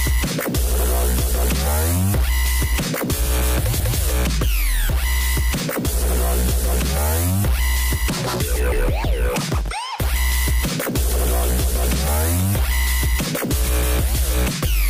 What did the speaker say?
(no speech)